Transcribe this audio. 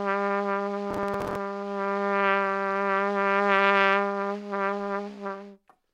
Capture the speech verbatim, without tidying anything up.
(no speech)